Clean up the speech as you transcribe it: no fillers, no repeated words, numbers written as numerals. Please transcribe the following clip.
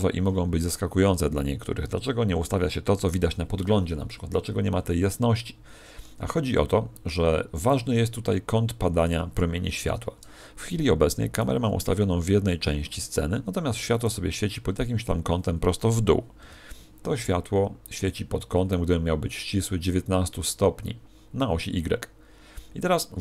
i mogą być zaskakujące dla niektórych. Dlaczego nie ustawia się to, co widać na podglądzie na przykład? Dlaczego nie ma tej jasności? A chodzi o to, że ważny jest tutaj kąt padania promieni światła. W chwili obecnej kamerę mam ustawioną w jednej części sceny, natomiast światło sobie świeci pod jakimś tam kątem prosto w dół. To światło świeci pod kątem, gdybym miał być ścisły, 19 stopni na osi Y. I teraz